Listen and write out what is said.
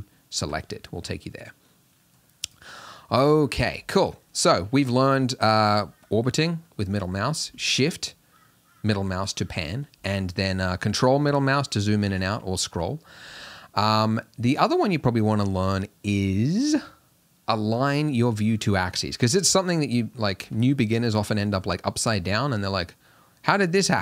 select it. We'll take you there. Okay, cool. So we've learned orbiting with middle mouse, shift middle mouse to pan, and then control middle mouse to zoom in and out or scroll. The other one you probably want to learn is align your view to axes, because it's something that you, like, new beginners often end up like upside down, and they're like, how did this happen?